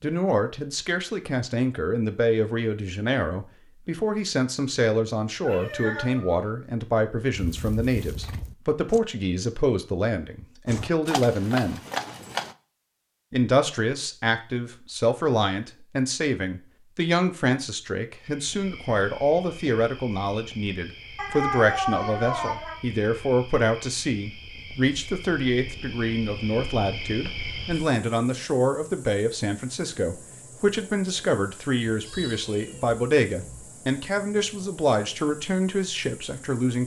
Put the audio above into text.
De Noort had scarcely cast anchor in the bay of Rio de Janeiro before he sent some sailors on shore to obtain water and buy provisions from the natives. But the Portuguese opposed the landing, and killed 11 men. Industrious, active, self-reliant, and saving, the young Francis Drake had soon acquired all the theoretical knowledge needed for the direction of a vessel. He therefore put out to sea, reached the 38th degree of north latitude, and landed on the shore of the Bay of San Francisco, which had been discovered 3 years previously by Bodega, and Cavendish was obliged to return to his ships after losing